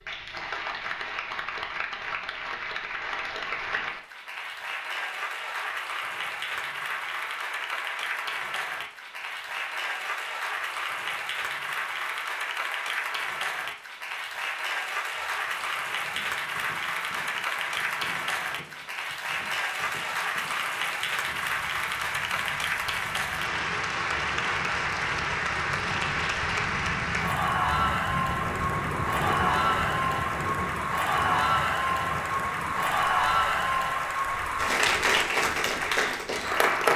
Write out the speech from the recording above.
(no speech)